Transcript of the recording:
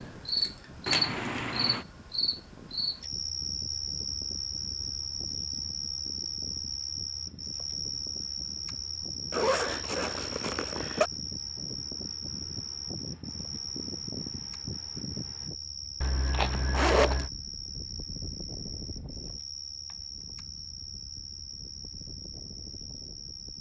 (no speech)